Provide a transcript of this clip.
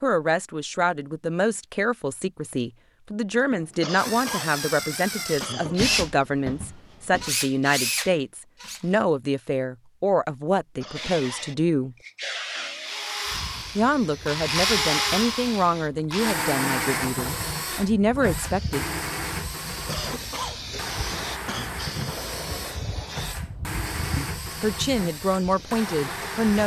Her arrest was shrouded with the most careful secrecy, for the Germans did not want to have the representatives of neutral governments, such as the United States, know of the affair or of what they proposed to do. Jan Looker had never done anything wronger than you have done, my good reader, and he never expected. Her chin had grown more pointed, her nose